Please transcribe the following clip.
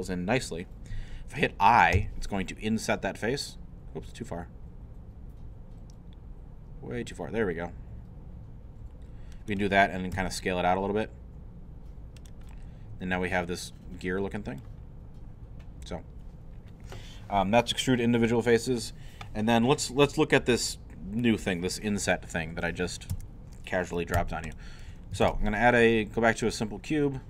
in nicely. If I hit I, it's going to inset that face. Oops, too far. Way too far. There we go. We can do that and then kind of scale it out a little bit. And now we have this gear looking thing. So that's extrude individual faces. And then let's look at this new thing, this inset thing that I just casually dropped on you. So I'm going to go back to a simple cube.